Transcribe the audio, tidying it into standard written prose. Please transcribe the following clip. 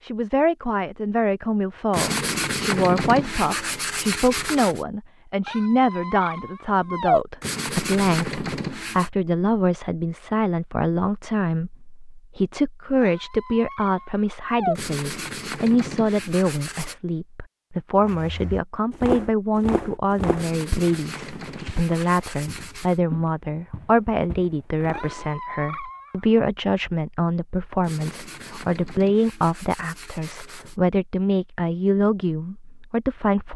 She was very quiet and very comme il faut. She wore white puffs, she spoke to no one, and she never dined at the table d'hôte. At length, after the lovers had been silent for a long time, he took courage to peer out from his hiding place, and he saw that they were asleep. The former should be accompanied by 1 or 2 other married ladies, and the latter by their mother or by a lady to represent her. To bear a judgment on the performance or the playing of the actors, whether to make a eulogium or to find